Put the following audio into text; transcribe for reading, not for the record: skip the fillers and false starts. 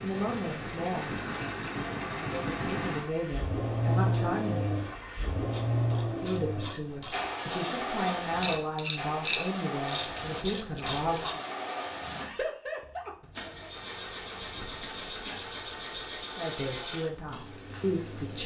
In the moment, yeah. I'm not trying to either pursue it. If you're just playing now lying down anywhere, the thief's gonna rob. Okay, you and Tom.